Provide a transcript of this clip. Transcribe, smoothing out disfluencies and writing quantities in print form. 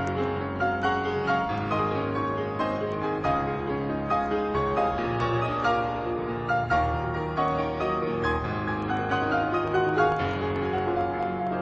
(no speech)